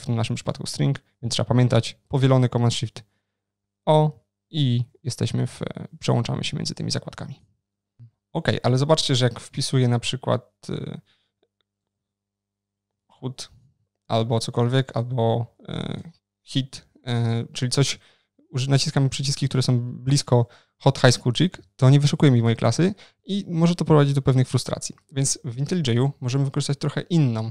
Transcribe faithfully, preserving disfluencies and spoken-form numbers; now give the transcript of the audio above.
w naszym przypadku string, więc trzeba pamiętać powielony Command Shift O i jesteśmy w, przełączamy się między tymi zakładkami. Ok, ale zobaczcie, że jak wpisuję na przykład hut albo cokolwiek, albo hit, czyli coś, naciskam przyciski, które są blisko hot, high, school, chick, to nie wyszukuje mi mojej klasy i może to prowadzić do pewnych frustracji. Więc w IntelliJ'u możemy wykorzystać trochę inną